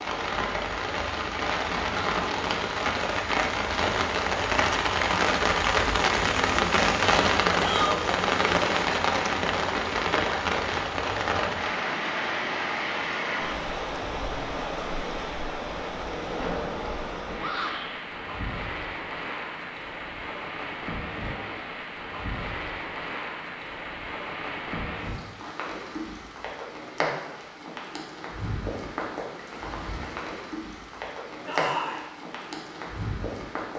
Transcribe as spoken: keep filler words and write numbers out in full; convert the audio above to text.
Die!